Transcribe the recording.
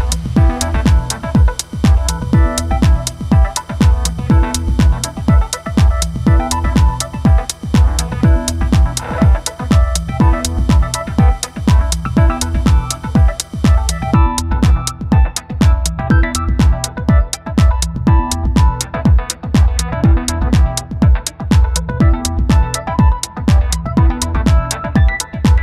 (no speech)